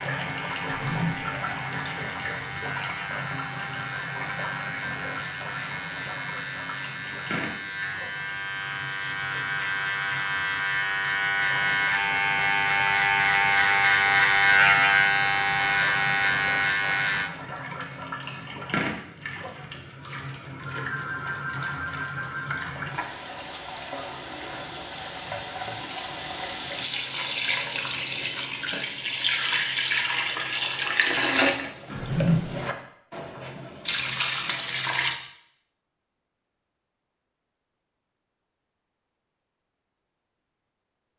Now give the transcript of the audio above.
(no speech)